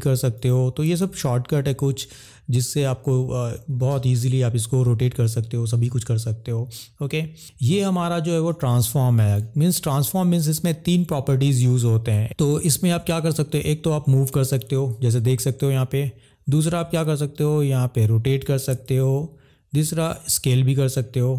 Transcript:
कर सकते हो। तो ये सब शॉर्टकट है कुछ, जिससे आपको बहुत इजीली आप इसको रोटेट कर सकते हो, सभी कुछ कर सकते हो। ओके, ये हमारा जो है वो ट्रांसफॉर्म है। ट्रांसफॉर्म मीन्स इसमें 3 प्रॉपर्टीज़ यूज़ होते हैं। तो इसमें आप क्या कर सकते हो, एक तो आप मूव कर सकते हो, जैसे देख सकते हो यहाँ पे। दूसरा आप क्या कर सकते हो, यहाँ पे रोटेट कर सकते हो। तीसरा स्केल भी कर सकते हो।